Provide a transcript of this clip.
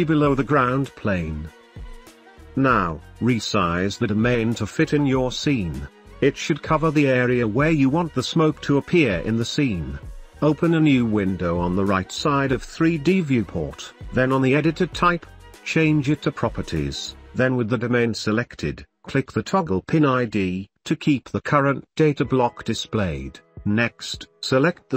below the ground plane. Now, resize the domain to fit in your scene. It should cover the area where you want the smoke to appear in the scene. Open a new window on the right side of 3D viewport, then on the editor type, change it to properties, then with the domain selected, click the toggle pin ID, to keep the current data block displayed. Next, select the